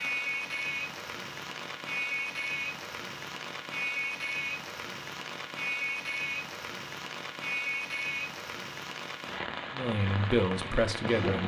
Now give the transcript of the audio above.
$1 million in bills pressed together in